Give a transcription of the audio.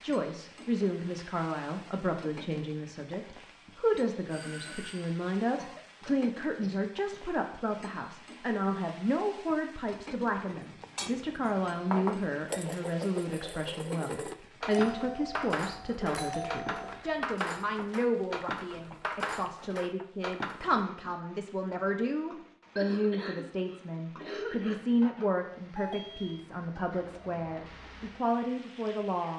Joyce, resumed Miss Carlyle, abruptly changing the subject, who does the governor's kitchen remind us? Clean curtains are just put up throughout the house, and I'll have no horrid pipes to blacken them. Mr. Carlyle knew her and her resolute expression well, and he took his course to tell her the truth. Gentlemen, my noble ruffian, expostulated Kidd. Come, this will never do. The news of the statesman could be seen at work in perfect peace on the public square. Equality before the law